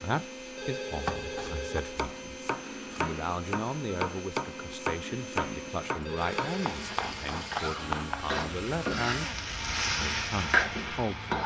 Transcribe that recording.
That is all, I said faintly. From the Algernon, the over-whiskered crustacean gently clutched with the right hand, and Stonehenge poured his own palm with the left hand. His tongue. Okay,